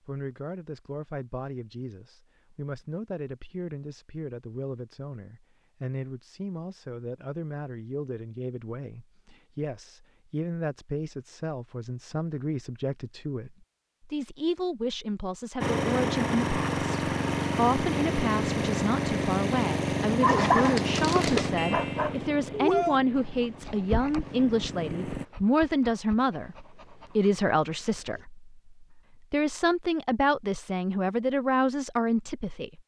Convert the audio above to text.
For in regard of this glorified body of Jesus, we must note that it appeared and disappeared at the will of its owner, and it would seem also that other matter yielded and gave it way. Yes, even that space itself was in some degree subjected to it. These evil wish impulses have their origin in the past, often in a past which is not too far away. I believe it was Bernard Shaw who said, "If there is anyone who hates a young English lady more than does her mother, it is her elder sister." There is something about this saying, however, that arouses our antipathy.